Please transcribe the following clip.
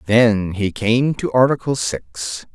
Then he came to Article 6.